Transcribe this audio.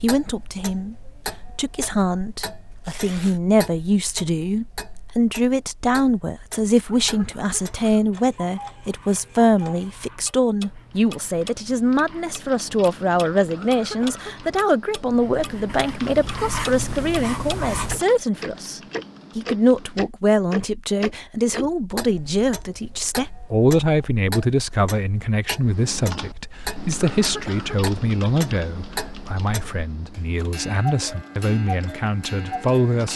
He went up to him, took his hand, a thing he never used to do, and drew it downwards as if wishing to ascertain whether it was firmly fixed on. You will say that it is madness for us to offer our resignations, that our grip on the work of the bank made a prosperous career in commerce certain for us. He could not walk well on tiptoe, and his whole body jerked at each step. All that I have been able to discover in connection with this subject is the history told me long ago by my friend Niels Andersen. I've only encountered vulgar